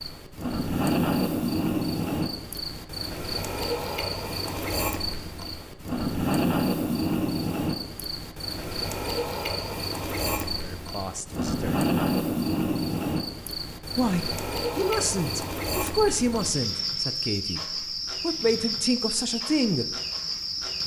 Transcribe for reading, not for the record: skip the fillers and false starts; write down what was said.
Why, he mustn't. Of course he mustn't, said Katie. What made him think of such a thing?